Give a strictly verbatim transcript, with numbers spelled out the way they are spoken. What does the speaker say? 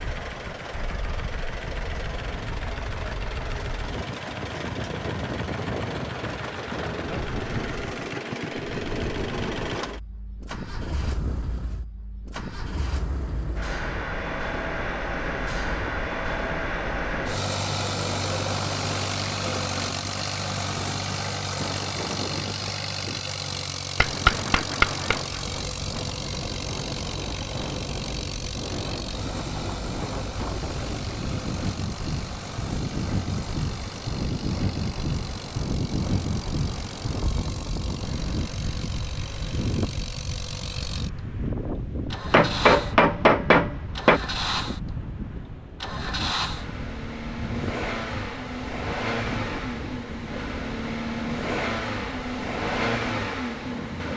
(no speech)